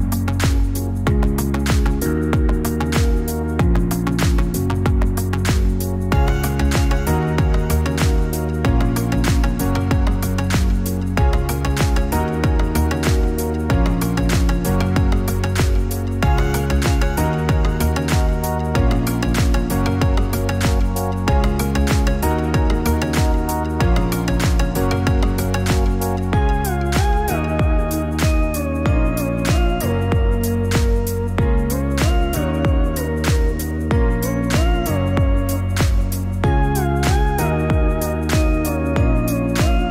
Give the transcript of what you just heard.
(no speech)